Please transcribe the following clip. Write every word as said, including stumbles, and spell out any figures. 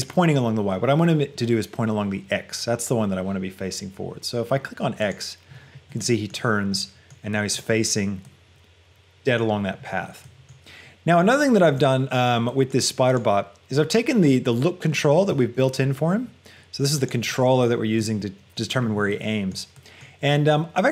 pointing along the Y. What I want him to do is point along the X. That's the one that I want to be facing forward. So if I click on X, you can see he turns and now he's facing dead along that path. Now, another thing that I've done um, with this SpiderBot is I've taken the, the look control that we've built in for him. So this is the controller that we're using to determine where he aims. And um, I've